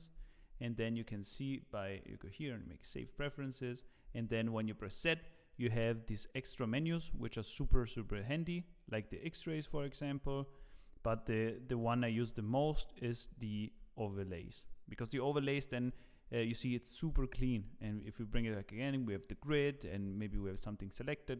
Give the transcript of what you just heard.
And then you can see you go here and make save preferences. And then when you press set, you have these extra menus, which are super, super handy, like the X-rays, for example. But the one I use the most is the overlays, because the overlays then you see it's super clean. And if we bring it back again, we have the grid and maybe we have something selected.